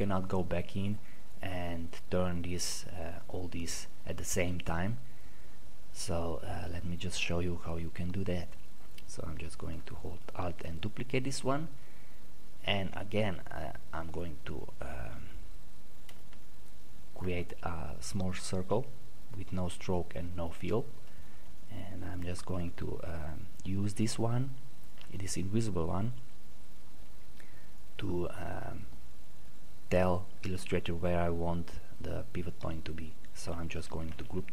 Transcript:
cannot go back in and turn these all these at the same time. So let me just show you how you can do that. So I'm just going to hold Alt and duplicate this one, and again I'm going to create a small circle with no stroke and no fill, and I'm just going to use this one, this invisible one, to tell Illustrator where I want the pivot point to be. So I'm just going to group